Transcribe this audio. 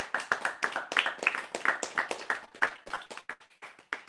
(no speech)